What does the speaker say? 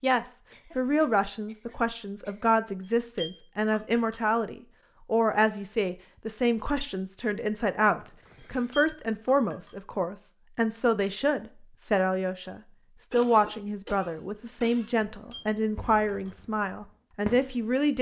Yes, for real Russians, the questions of God's existence and of immortality, or, as you say, the same questions turned inside out, come first and foremost, of course, and so they should," said Alyosha, still watching his brother with the same gentle and inquiring smile. "And if he really